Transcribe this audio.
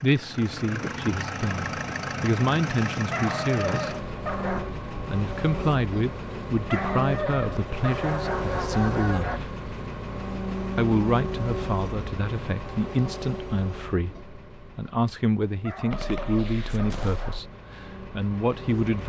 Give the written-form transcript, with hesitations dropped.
This, you see, she has done, because my intentions grew serious, and if complied with, would deprive her of the pleasures of a single life. I will write to her father to that effect the instant I am free, and ask him whether he thinks it will be to any purpose, and what he would advise